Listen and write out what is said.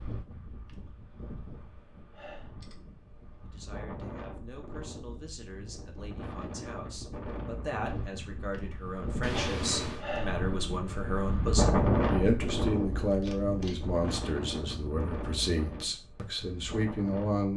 Desired to have no personal visitors at Lady Fawn's house, but that, as regarded her own friendships, the matter was one for her own bosom. It'll be interesting to climb around these monsters as the weather proceeds. And sweeping along